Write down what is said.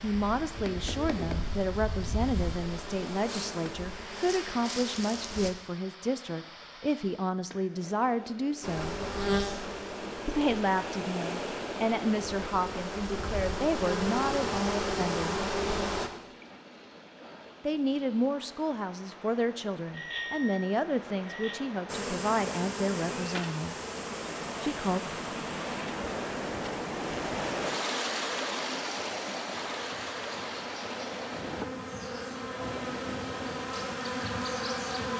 He modestly assured them that a representative in the state legislature could accomplish much good for his district if he honestly desired to do so. They laughed at him and at Mr. Hawkins and declared they were not at all offended. They needed more schoolhouses for their children and many other things which he hoped to provide as their representative. She called.